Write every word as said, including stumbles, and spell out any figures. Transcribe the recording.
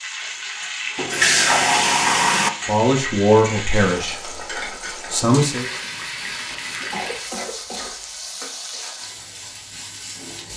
Abolish war or perish. Some say